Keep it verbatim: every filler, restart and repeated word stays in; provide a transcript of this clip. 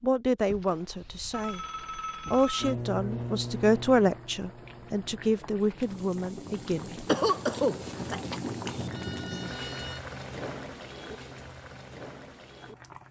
What did they want her to say? All she had done was to go to a lecture and to give the wicked woman a guinea.